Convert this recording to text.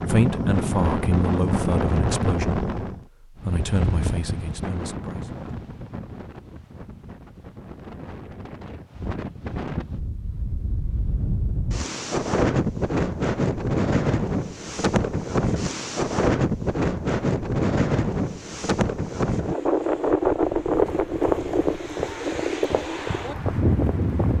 Faint and far came the low thud of an explosion, and I turned my face against Emerson Bryce.